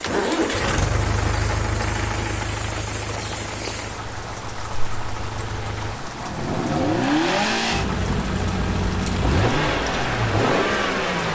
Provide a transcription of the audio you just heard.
(no speech)